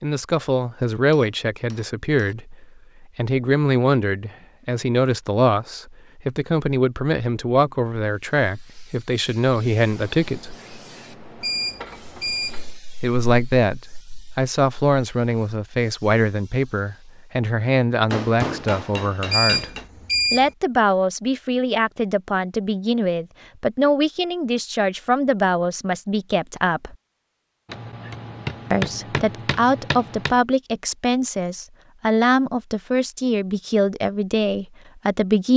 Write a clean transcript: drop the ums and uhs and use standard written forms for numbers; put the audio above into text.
In the scuffle, his railway check had disappeared, and he grimly wondered, as he noticed the loss, if the company would permit him to walk over their track if they should know he hadn't a ticket. It was like that. I saw Florence running with a face whiter than paper, and her hand on the black stuff over her heart. Let the bowels be freely acted upon to begin with, but no weakening discharge from the bowels must be kept up. That out of the public expenses, a lamb of the first year be killed every day, at the beginning